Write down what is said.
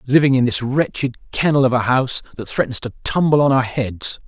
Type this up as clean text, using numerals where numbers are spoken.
living in this wretched kennel of a house that threatens to tumble on our heads.